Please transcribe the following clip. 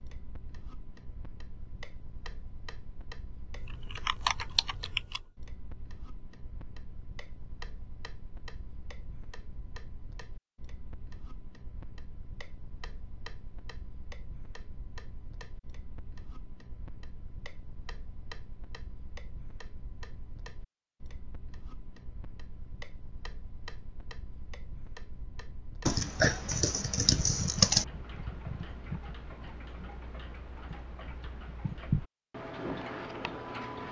(no speech)